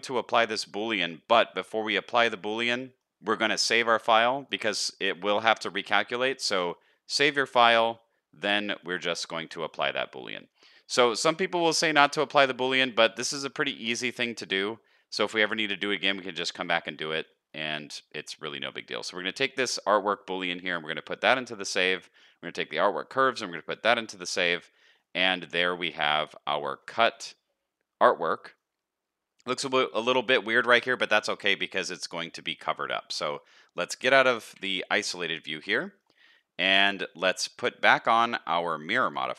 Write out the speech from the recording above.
to apply this Boolean, but before we apply the Boolean, we're going to save our file because it will have to recalculate. So save your file, then we're just going to apply that Boolean. So some people will say not to apply the Boolean, but this is a pretty easy thing to do. So if we ever need to do it again, we can just come back and do it, and it's really no big deal. So we're going to take this artwork Boolean here, and we're going to put that into the save. We're going to take the artwork curves, and we're going to put that into the save. And there we have our cut artwork. Looks a little bit weird right here, but that's okay because it's going to be covered up. So let's get out of the isolated view here, and let's put back on our mirror modifier.